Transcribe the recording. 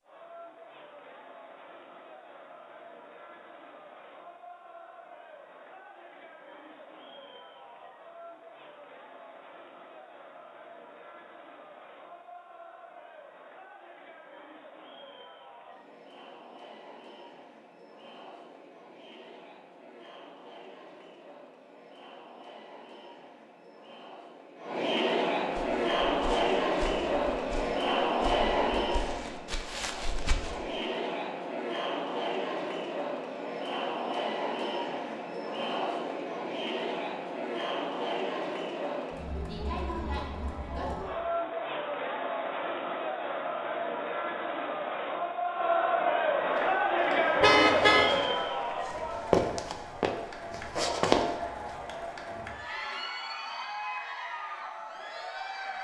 (no speech)